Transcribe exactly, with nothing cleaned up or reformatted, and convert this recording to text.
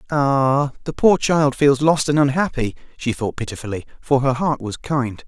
Ah, the poor child feels lost and unhappy, she thought pitifully, for her heart was kind.